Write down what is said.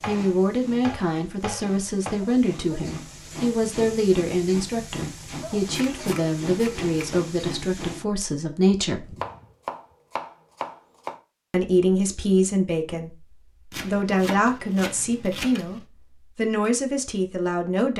He rewarded mankind for the services they rendered to him. He was their leader and instructor. He achieved for them the victories over the destructive forces of nature. And eating his peas and bacon. Though Danglars could not see Peppino, the noise of his teeth allowed no doubt